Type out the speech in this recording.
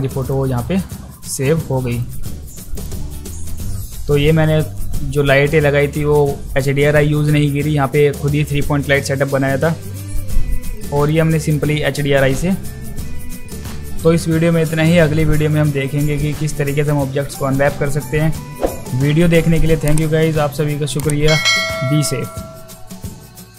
ये फ़ोटो यहाँ पे सेव हो गई। तो ये मैंने जो लाइटें लगाई थी वो HDRI यूज़ नहीं की थी, यहाँ पे खुद ही 3 पॉइंट लाइट सेटअप बनाया था और ये हमने सिंपली HDRI से। तो इस वीडियो में इतना ही। अगली वीडियो में हम देखेंगे कि किस तरीके से हम ऑब्जेक्ट्स को अनरैप कर सकते हैं। वीडियो देखने के लिए थैंक यू गाइज, आप सभी का शुक्रिया। Be safe.